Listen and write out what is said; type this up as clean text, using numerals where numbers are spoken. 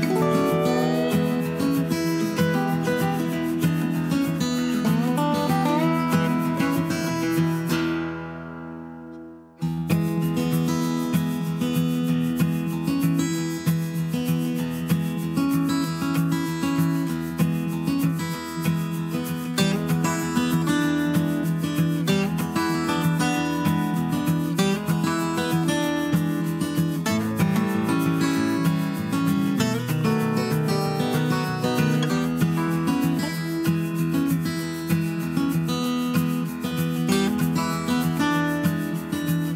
(no speech)